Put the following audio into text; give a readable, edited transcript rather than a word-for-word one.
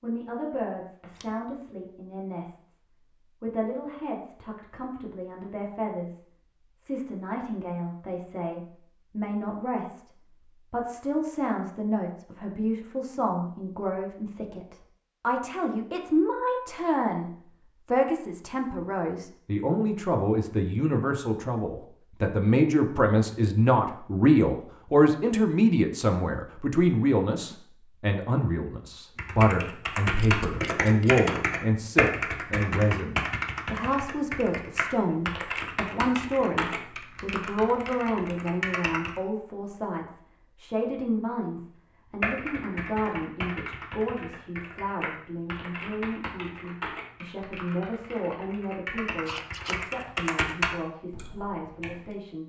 When the other birds are sound asleep in their nests, with their little heads tucked comfortably under their feathers, Sister Nightingale, they say, may not rest, but still sounds the notes of her beautiful song in grove and thicket. "I tell you it's my turn!" Fergus's temper rose. "The only trouble is the universal trouble, that the major premise is not real, or is intermediate somewhere between realness and unrealness. Butter and paper and wool and silk and resin." The house was built of stone, of 1 story, with a broad veranda running around all 4 sides, shaded in vines, and looking on a garden in which gorgeous hued flowers bloomed in brilliant beauty. The shepherd never saw any other people except the man who brought his supplies from the station.